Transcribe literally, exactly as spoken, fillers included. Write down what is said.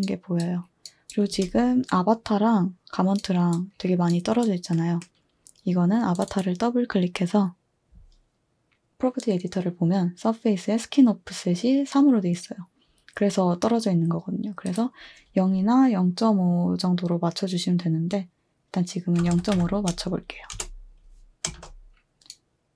게 보여요. 그리고 지금 아바타랑 가먼트랑 되게 많이 떨어져 있잖아요. 이거는 아바타를 더블 클릭해서 프로퍼티 에디터를 보면 서페이스에 스킨 오프셋이 삼으로 돼 있어요. 그래서 떨어져 있는 거거든요. 그래서 영이나 영 점 오 정도로 맞춰주시면 되는데 일단 지금은 영 점 오로 맞춰볼게요.